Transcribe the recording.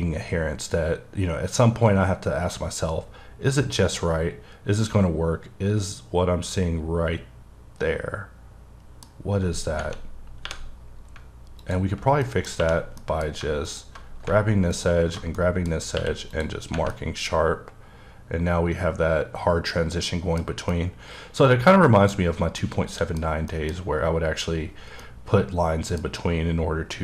adherence that, at some point I have to ask myself, is it just right? Is this going to work? Is what I'm seeing right there? What is that? And we could probably fix that by just grabbing this edge and grabbing this edge and just marking sharp. And now we have that hard transition going between. So that kind of reminds me of my 2.79 days where I would actually put lines in between in order to